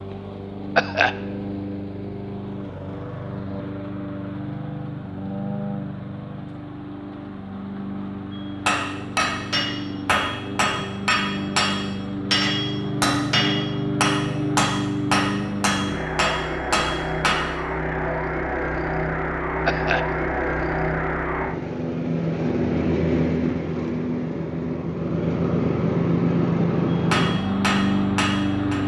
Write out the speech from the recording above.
(no speech)